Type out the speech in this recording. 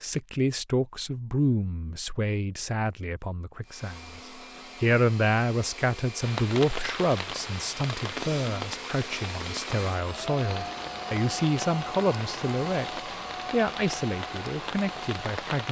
Sickly stalks of broom swayed sadly upon the quicksands. Here and there were scattered some dwarf shrubs and stunted firs crouching on the sterile soil. You see some columns still erect. They are isolated or connected by fragments